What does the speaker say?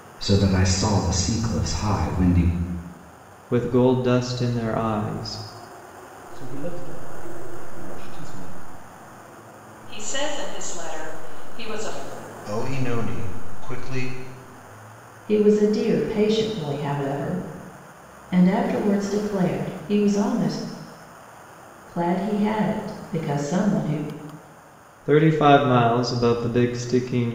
so that I saw the sea cliffs high, windy, with gold dust in their eyes. So he left her and washed his men. He says in his letter, he was a Oenone, quickly. He was a dear, patiently, however, and afterwards declared he was almost glad he had it, because someone who 35 miles above the big sticking